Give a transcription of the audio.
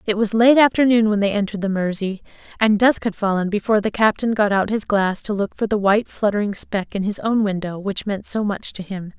It was late afternoon when they entered the Mersey, and dusk had fallen before the captain got out his glass to look for the white fluttering speck in his own window which meant so much to him.